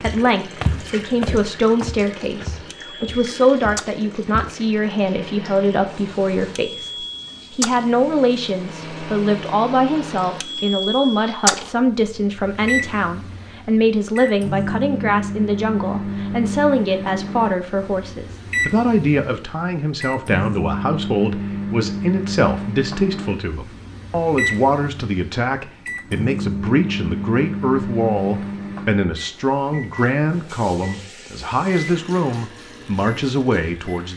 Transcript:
At length, they came to a stone staircase, which was so dark that you could not see your hand if you held it up before your face. He had no relations, but lived all by himself in a little mud hut some distance from any town, and made his living by cutting grass in the jungle and selling it as fodder for horses. But that idea of tying himself down to a household was in itself distasteful to him. All its waters to the attack, it makes a breach in the great earth wall, and in a strong, grand column, as high as this room, marches away towards